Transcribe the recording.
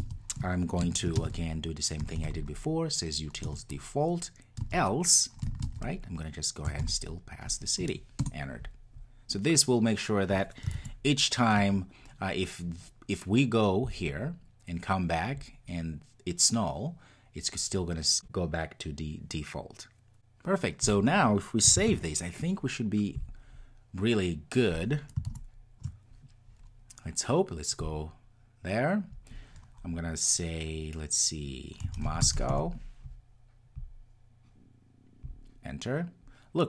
I'm going to again do the same thing I did before. It says utils default, else, right? I'm going to just go ahead and still pass the city entered. So this will make sure that each time if we go here and come back and it's null, it's still going to go back to the default. Perfect. So now if we save this, I think we should be really good. Let's hope. Let's go there. I'm going to say, let's see, Moscow. Enter. Look,